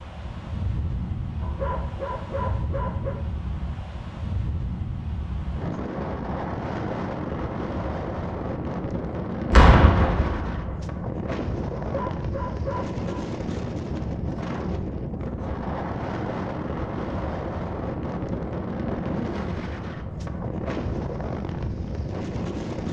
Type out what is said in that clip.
(no speech)